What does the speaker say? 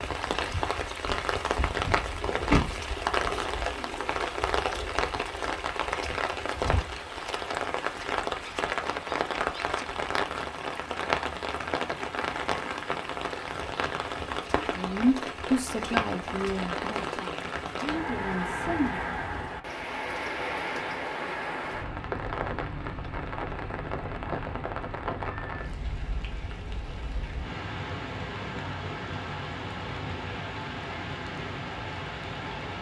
Tout ce plat est bien.